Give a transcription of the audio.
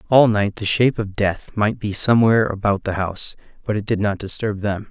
All night the shape of death might be somewhere about the house, but it did not disturb them.